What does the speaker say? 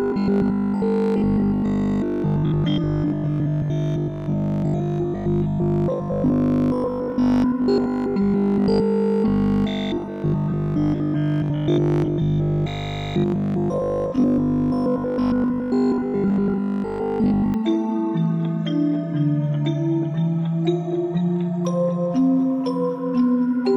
(no speech)